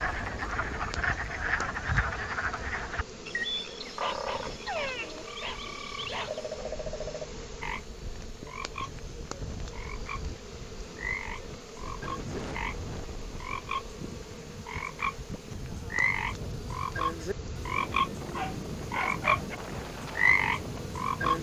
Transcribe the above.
(no speech)